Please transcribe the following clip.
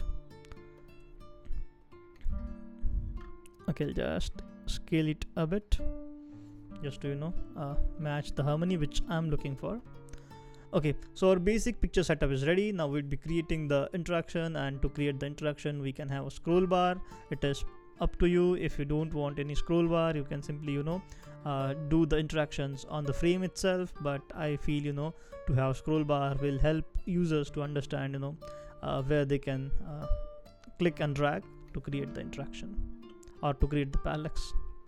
Okay, I'll just scale it a bit just to match the harmony which I'm looking for. Okay, so our basic picture setup is ready. Now we'll be creating the interaction, and to create the interaction we can have a scroll bar. It is up to you. If you don't want any scroll bar, you can simply do the interactions on the frame itself, but I feel to have scroll bar will help users to understand where they can click and drag to create the interaction or to create the parallax.